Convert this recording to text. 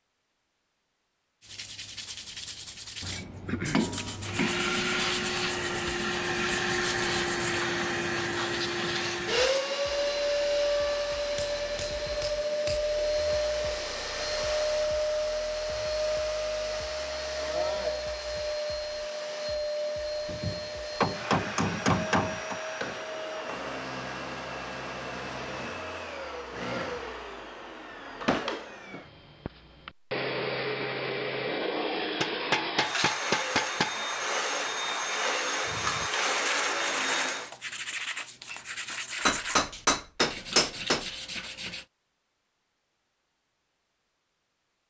(no speech)